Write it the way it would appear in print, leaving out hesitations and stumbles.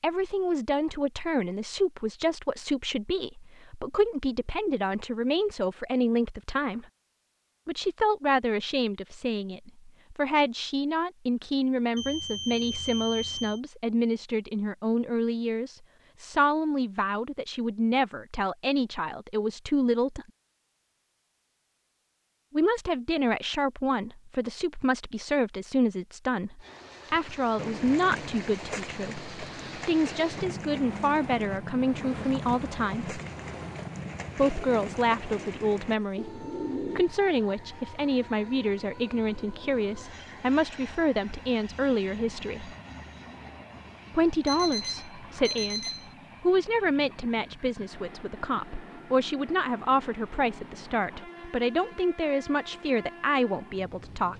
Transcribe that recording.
Everything was done to a turn, and the soup was just what soup should be, but couldn't be depended on to remain so for any length of time. But she felt rather ashamed of saying it, for had she not, in keen remembrance of many similar snubs administered in her own early years, solemnly vowed that she would never tell any child it was too little to... "We must have dinner at sharp 1, for the soup must be served as soon as it's done." After all, it was not too good to be true. Things just as good and far better are coming true for me all the time. Both girls laughed over the old memory, concerning which, if any of my readers are ignorant and curious, I must refer them to Anne's earlier history. $20, said Anne, who was never meant to match business wits with a cop, or she would not have offered her price at the start, but I don't think there is much fear that I won't be able to talk.